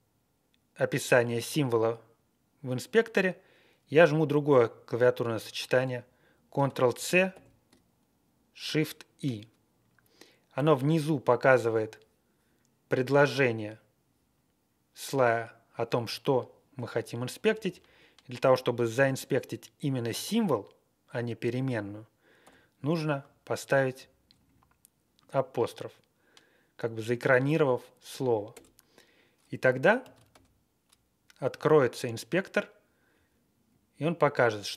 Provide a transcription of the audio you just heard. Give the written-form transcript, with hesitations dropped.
описание символа в инспекторе, я жму другое клавиатурное сочетание Ctrl-C, Shift-I. Оно внизу показывает предложение слая о том, что мы хотим инспектить. Для того, чтобы заинспектить именно символ, а не переменную, нужно поставить апостроф, как бы заэкранировав слово. И тогда откроется инспектор, и он покажет,